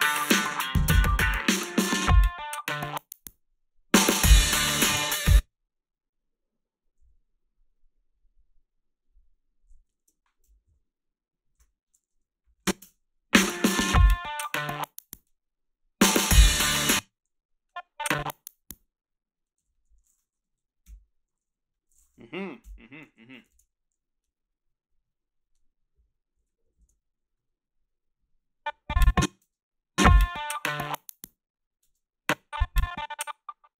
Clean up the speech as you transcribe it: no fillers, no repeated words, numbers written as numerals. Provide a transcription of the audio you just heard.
(no speech)